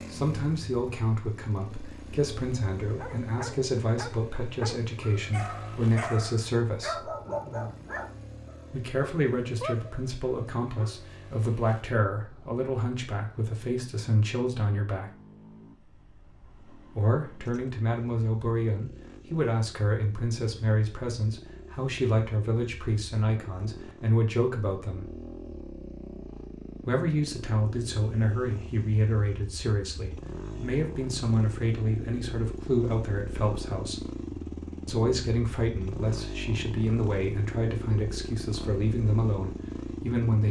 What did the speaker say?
Sometimes the old Count would come up, kiss Prince Andrew, and ask his advice about Petya's education or Nicholas's service. We carefully registered the principal accomplice of the Black Terror, a little hunchback with a face to send chills down your back. Or, turning to Mademoiselle Bourillon, he would ask her in Princess Mary's presence how she liked our village priests and icons, and would joke about them. Whoever used the towel did so in a hurry, he reiterated seriously. It may have been someone afraid to leave any sort of clue out there at Phelps' house. Was always getting frightened lest she should be in the way and tried to find excuses for leaving them alone, even when they